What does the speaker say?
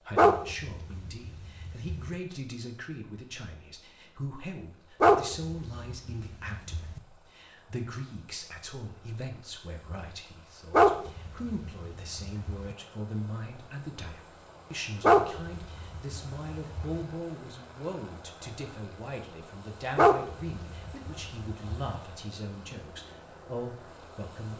I am sure, indeed, that he greatly disagreed with the Chinese, who held that the soul lies in the abdomen. The Greeks at all events were right, he thought, who employed the same word for the mind and the diaphragm. Of the kind, the smile of Bulbo was wont to differ widely from the downright grin with which he would laugh at his own jokes, or welcome